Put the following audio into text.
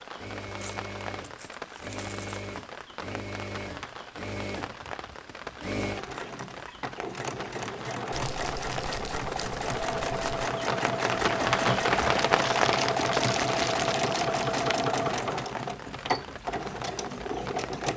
(no speech)